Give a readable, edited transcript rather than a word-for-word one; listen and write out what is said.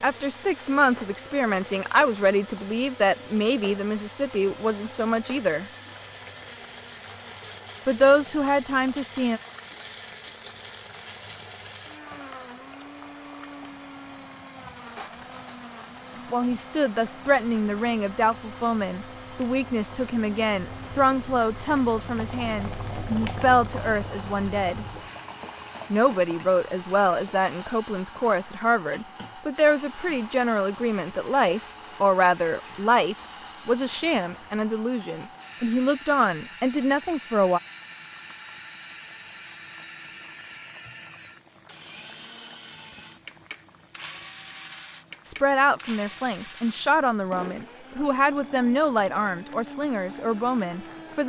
After 6 months of experimenting, I was ready to believe that maybe the Mississippi wasn't so much either. But those who had time to see him while he stood thus threatening the ring of doubtful foemen, the weakness took him again, Throngplow tumbled from his hand, and he fell to earth as one dead. Nobody wrote as well as that in Copeland's chorus at Harvard, but there was a pretty general agreement that life, or rather life, was a sham and a delusion, and he looked on and did nothing for a while. Spread out from their flanks and shot on the Romans, who had with them no light armed, or slingers, or bowmen, for